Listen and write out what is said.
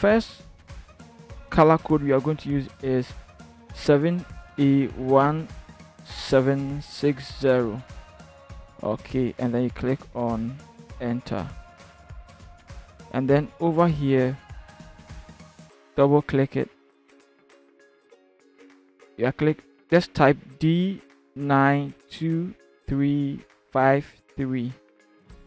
first color code we are going to use is 7A1760. okay, and then you click on enter, and then over here double click it. You just type D92353,